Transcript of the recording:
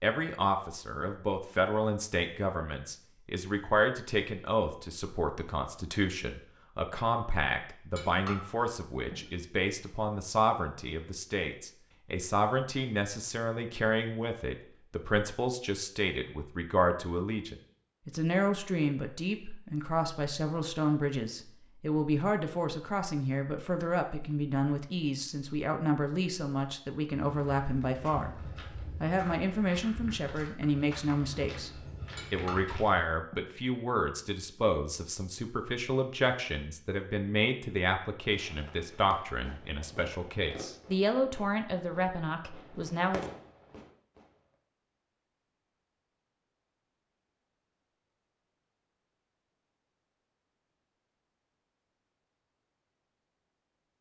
Every officer of both Federal and State governments is required to take an oath to support the Constitution, a compact the binding force of which is based upon the sovereignty of the States, a sovereignty necessarily carrying with it the principles just stated with regard to allegiance. It's a narrow stream, but deep, and crossed by several stone bridges. It will be hard to force a crossing here, but further up it can be done with ease, since we outnumber Lee so much that we can overlap him by far. I have my information from Shepard, and he makes no mistakes. It will require but few words to dispose of some superficial objections that have been made to the application of this doctrine in a special case. The yellow torrent of the Rappahannock was now